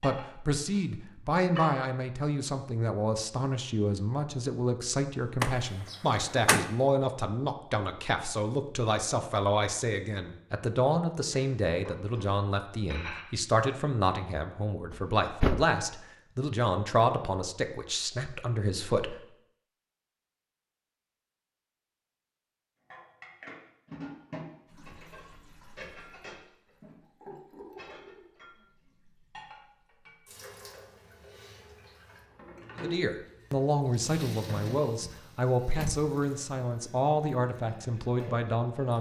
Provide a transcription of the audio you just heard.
But proceed. By and by I may tell you something that will astonish you as much as it will excite your compassion. My staff is long enough to knock down a calf, so look to thyself, fellow, I say again. At the dawn of the same day that Little John left the inn, he started from Nottingham homeward for Blythe. At last, Little John trod upon a stick which snapped under his foot. Good ear. In the long recital of my woes, I will pass over in silence all the artifacts employed by Don Fernando